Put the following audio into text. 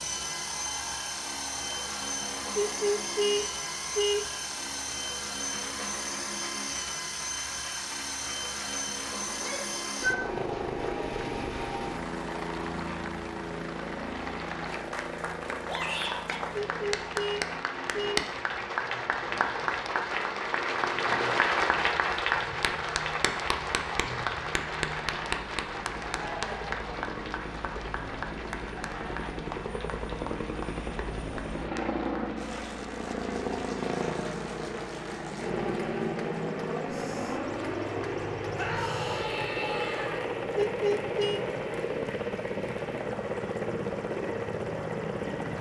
(no speech)